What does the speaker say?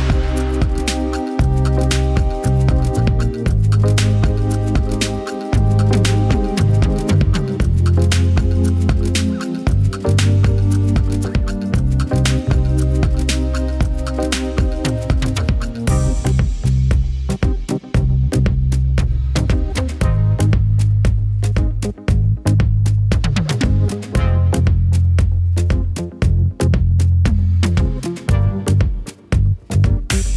(no speech)